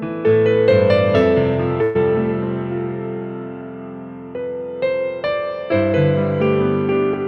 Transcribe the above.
(no speech)